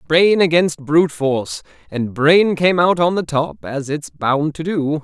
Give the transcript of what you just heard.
brain against brute force, and brain came out on the top, as it's bound to do.